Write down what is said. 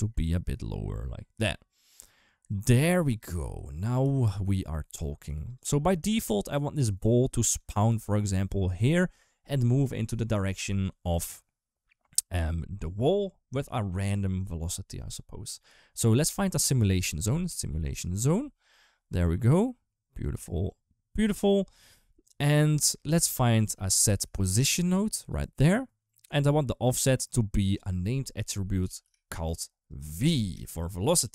to be a bit lower like that. There we go. Now we are talking. So by default, I want this ball to spawn, for example, here and move into the direction of the wall with a random velocity, I suppose. So let's find a simulation zone. Simulation zone. There we go. Beautiful. Beautiful. And let's find a set position node right there. And I want the offset to be a named attribute called v for velocity.